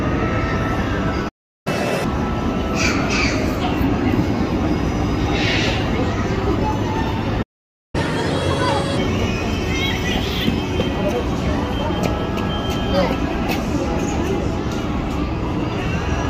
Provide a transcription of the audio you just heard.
(no speech)